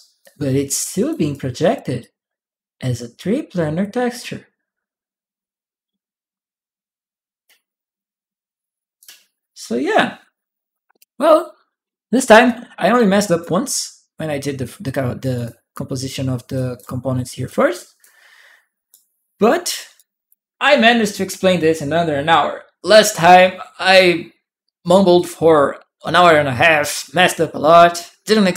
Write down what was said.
but it's still being projected as a triplanar texture. So yeah, well, this time I only messed up once when I did the composition of the components here first, but I managed to explain this in under an hour. Last time I mumbled for an hour and a half, messed up a lot, didn't